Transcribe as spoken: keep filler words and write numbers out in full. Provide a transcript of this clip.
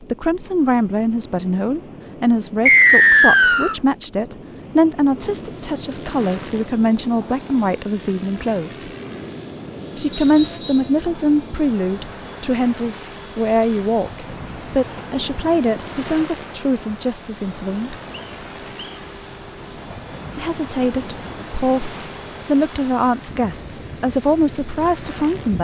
The crimson rambler in his buttonhole, and his red silk socks, which matched it, lent an artistic touch of colour to the conventional black and white of his evening clothes. She commenced the magnificent prelude to Handel's Where'er You Walk, but as she played it, her sense of truth and justice intervened. He hesitated, paused, then looked at her aunt's guests, as if almost surprised to find them there.